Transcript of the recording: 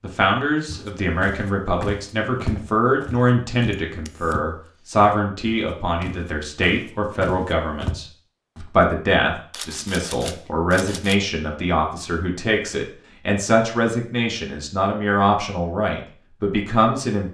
The founders of the American republics never conferred nor intended to confer sovereignty upon either their state or federal governments. By the death, dismissal, or resignation of the officer who takes it, and such resignation is not a mere optional right, but becomes an